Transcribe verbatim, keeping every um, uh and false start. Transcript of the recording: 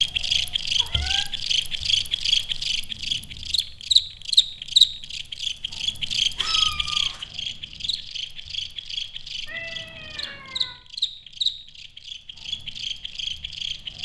(no speech)